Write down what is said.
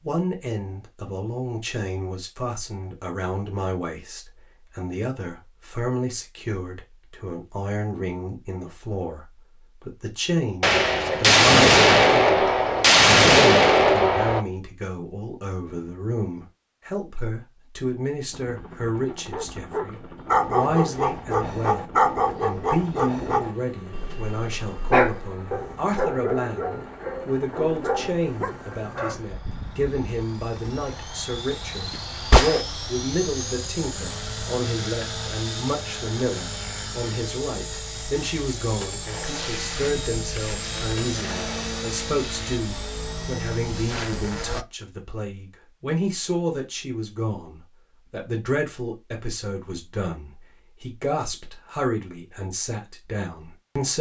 One end of a long chain was fastened around my waist, and the other firmly secured to an iron ring in the floor; but the chain was to allow me to go all over the room. Help her to administer her riches, Geoffrey, wisely and well, and be you all ready when I shall call upon you. Arthur a Bland, with a gold chain about his neck, given him by the knight Sir Richard, wrought with Middle the tinker on his left and Much the miller on his right. Then she was gone, and people stirred themselves uneasily, as folks do when having been within touch of the plague. When he saw that she was gone, that the dreadful episode was done, he gasped hurriedly and sat down.